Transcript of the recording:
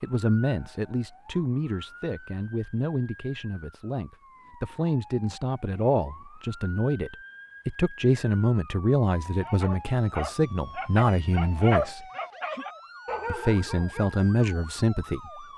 It was immense, at least 2 meters thick, and with no indication of its length. The flames didn't stop it at all, just annoyed it. It took Jason a moment to realize that it was a mechanical signal, not a human voice. He faced and felt a measure of sympathy.